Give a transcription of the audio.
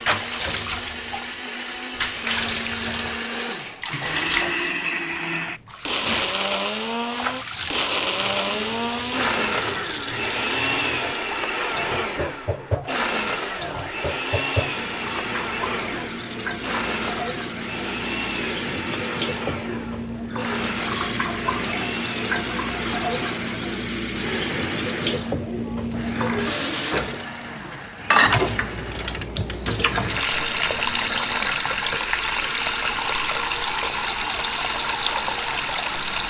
(no speech)